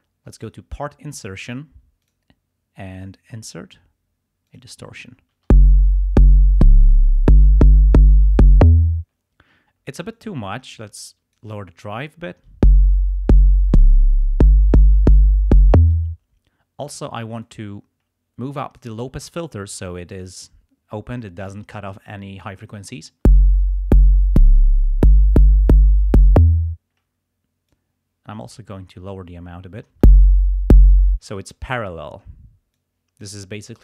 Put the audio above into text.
Let's go to part insertion and insert a distortion. It's a bit too much. Let's lower the drive a bit. Also, I want to move up the low pass filter so it is opened, it doesn't cut off any high frequencies. I'm also going to lower the amount a bit so it's parallel. This is basically